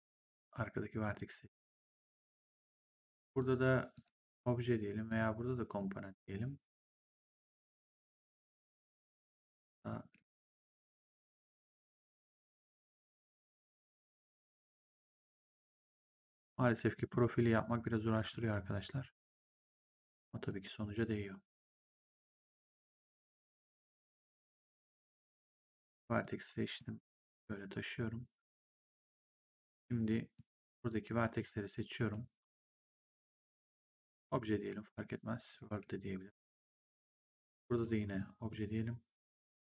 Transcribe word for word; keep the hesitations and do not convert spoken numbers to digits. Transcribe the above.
Arkadaki vertex'i. Burada da obje diyelim veya burada da komponent diyelim. Daha maalesef ki profili yapmak biraz uğraştırıyor arkadaşlar. O tabii ki sonuca değiyor. Vertex seçtim. Böyle taşıyorum. Şimdi buradaki vertexleri seçiyorum. Obje diyelim, fark etmez. World de diyebilirim. Burada da yine obje diyelim.